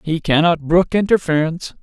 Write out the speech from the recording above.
He cannot brook interference.